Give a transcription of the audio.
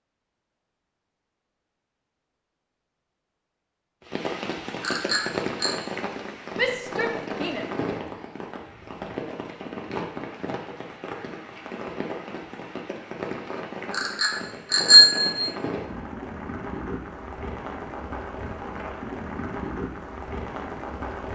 Mr. Peanut.